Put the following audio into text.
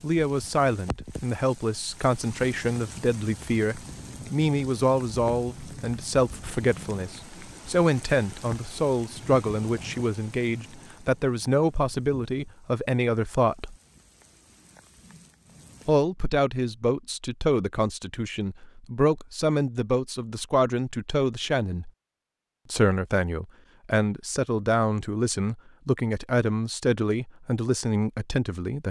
Leah was silent in the helpless concentration of deadly fear. Mimi was all resolve and self-forgetfulness, so intent on the soul struggle in which she was engaged that there was no possibility of any other thought. Hull put out his boats to tow the Constitution. Broke summoned the boats of the squadron to tow the Shannon, Sir Nathaniel, and settled down to listen, looking at Adams steadily and listening attentively.